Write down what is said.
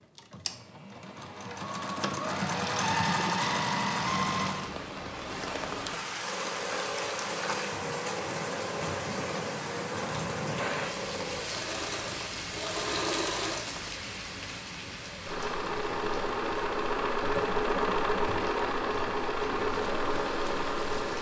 (no speech)